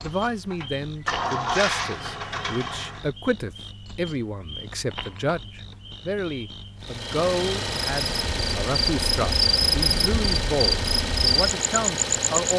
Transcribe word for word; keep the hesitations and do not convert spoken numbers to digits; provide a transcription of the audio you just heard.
Advise me then with justice, which acquitteth everyone except the judge. Verily, a gull had Zarathustra, he threw his ball. To what account are all